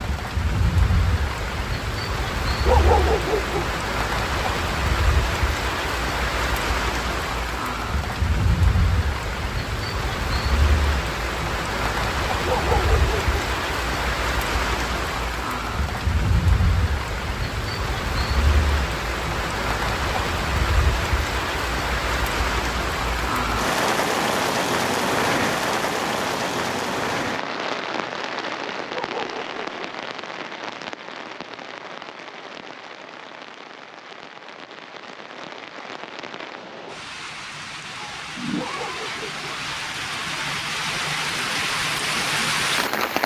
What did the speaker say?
(no speech)